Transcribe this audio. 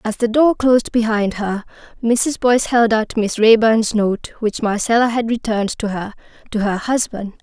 As the door closed behind her, Mrs. Boyce held out Miss Raeburn's note, which Marcella had returned to her husband.